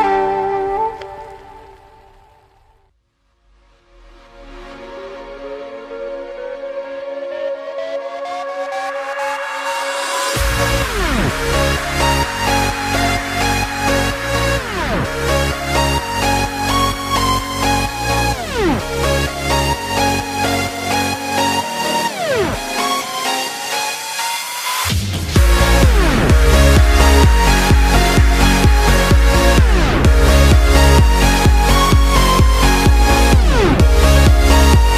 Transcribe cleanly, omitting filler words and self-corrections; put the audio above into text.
(no speech)